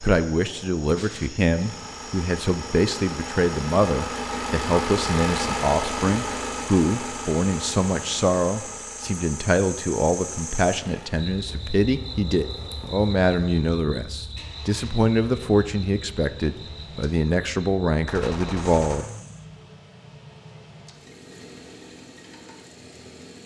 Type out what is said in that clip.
Could I wish to deliver to him who had so basely betrayed the mother, the helpless and innocent offspring, who, born in so much sorrow, seemed entitled to all the compassionate tenderness of pity? He did. Oh, madam, you know the rest. Disappointed of the fortune he expected by the inexorable rancor of the Duval,